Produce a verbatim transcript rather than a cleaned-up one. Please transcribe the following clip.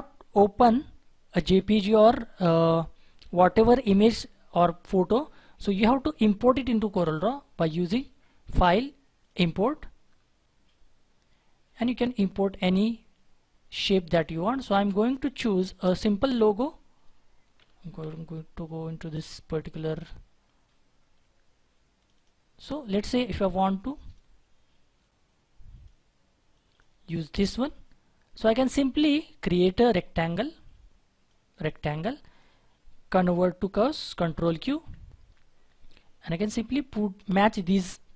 open a J P G or uh, whatever image or photo, so you have to import it into CorelDRAW by using File, Import, and you can import any shape that you want. So I'm going to choose a simple logo. I'm going to go into this particular, so let's say if I want to use this one, so I can simply create a rectangle rectangle convert to curves, Control Q, and I can simply put match these